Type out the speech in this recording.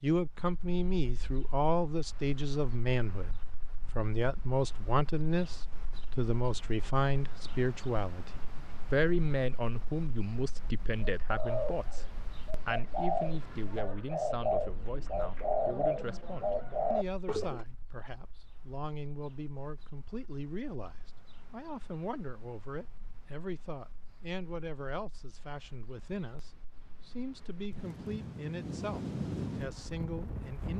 You accompany me through all the stages of manhood, from the utmost wantonness to the most refined spirituality. Very men on whom you most depended have been bought, and even if they were within sound of your voice now, they wouldn't respond. On the other side, perhaps, longing will be more completely realized. I often wonder over it. Every thought, and whatever else is fashioned within us, seems to be complete in itself, as single and